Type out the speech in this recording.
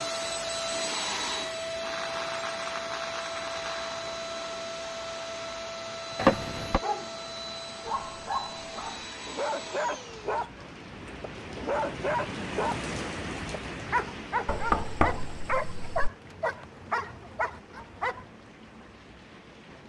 (no speech)